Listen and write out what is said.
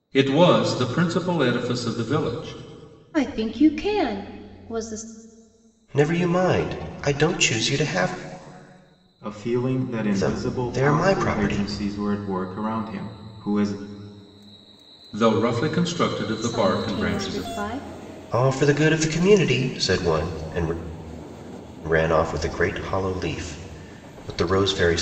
It was the principal edifice of the village. I think you can, was the... Never you mind. I don't choose you to have... A feeling that invisible powerful agencies were at work around him, who is... Though roughly constructed of the bark and branches of... All for the good of the community, said one, and ran off with a great hollow leaf. But the Rose Fairy